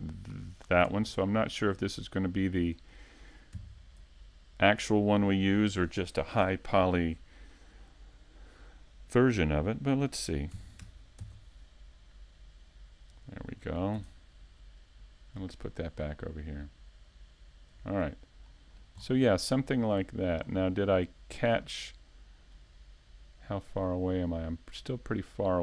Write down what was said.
that one, so I'm not sure if this is going to be the actual one we use or just a high poly version of it, but let's see. There we go. And let's put that back over here. Alright. So yeah, something like that. Now, did I catch how far away am I? I'm still pretty far away.